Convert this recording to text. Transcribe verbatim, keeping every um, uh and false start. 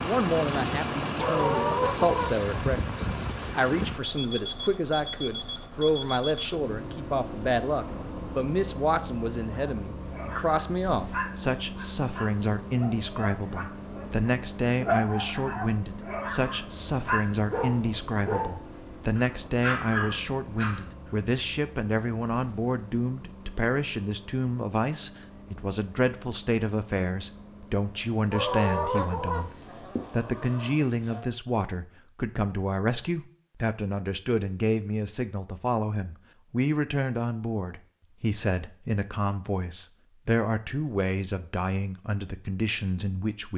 One morning I happened to find a salt cellar at breakfast. I reached for some of it as quick as I could, throw over my left shoulder and keep off the bad luck. But Miss Watson was ahead of me and crossed me off. Such sufferings are indescribable. The next day I was short-winded. Such sufferings are indescribable. The next day I was short-winded. Were this ship and everyone on board doomed to perish in this tomb of ice? It was a dreadful state of affairs. Don't you understand, he went on, that the congealing of this water could come to our rescue? Captain understood and gave me a signal to follow him. We returned on board. He said in a calm voice, "There are two ways of dying under the conditions in which we